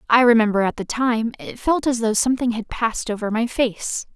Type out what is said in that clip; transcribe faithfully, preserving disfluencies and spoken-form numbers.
I remember at the time, it felt as though something had passed over my face.